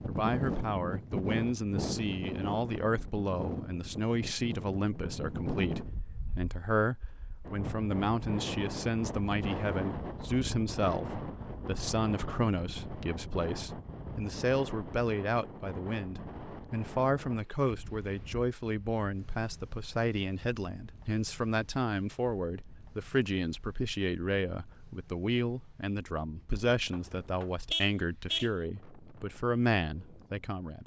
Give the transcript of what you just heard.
For by her power the winds and the sea and all the earth below and the snowy seat of Olympus are complete; and to her, when from the mountains she ascends the mighty heaven, Zeus himself, the son of Cronos, gives place. And the sails were bellied out by the wind, and far from the coast were they joyfully borne past the Poseidaean headland. Hence from that time forward the Phrygians propitiate Rhea with the wheel and the drum, possessions that thou wast angered to fury, but for a man thy comrade.